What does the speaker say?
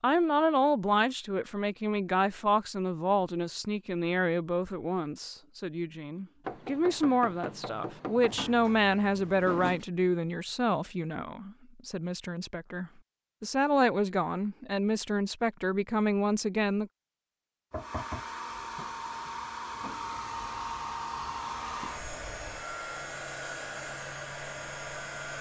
I am not at all obliged to it for making me Guy Fawkes in the vault and a sneak in the area both at once, said Eugene. Give me some more of that stuff. Which no man has a better right to do than yourself, you know, said Mr. Inspector. The satellite was gone, and Mr. Inspector becoming once again the...